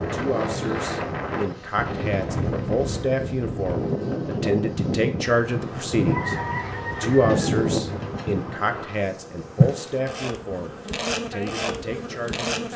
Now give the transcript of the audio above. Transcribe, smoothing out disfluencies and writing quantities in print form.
Two officers in cocked hats and full staff uniform attended to take charge of the proceedings. Two officers in cocked hats and full staff uniform attended to take charge of the proceedings.